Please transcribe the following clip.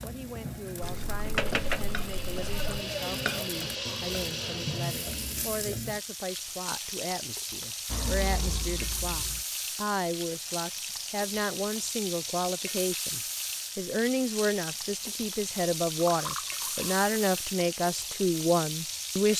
What he went through while trying to pretend to make a living for himself and me, I learned from his letter. Or they sacrificed plot to atmosphere, or atmosphere to plot. I, worse luck, have not one single qualification. His earnings were enough just to keep his head above water, but not enough to make us two one. I wish